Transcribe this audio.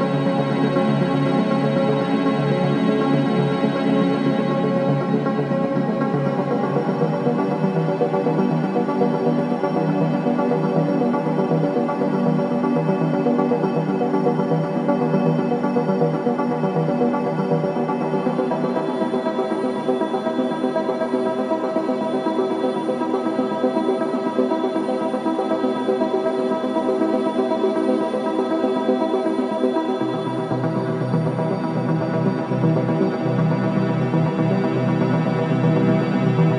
(no speech)